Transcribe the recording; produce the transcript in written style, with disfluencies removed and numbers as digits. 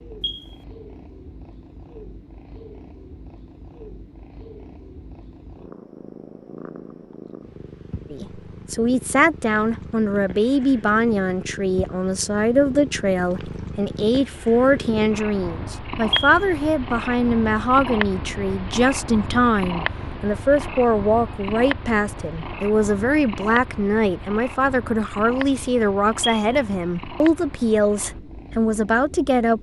So we sat down under a baby banyan tree on the side of the trail and ate 4 tangerines. My father hid behind a mahogany tree just in time, and the first boar walked right past him. It was a very black night, and my father could hardly see the rocks ahead of him. He pulled the peels and was about to get up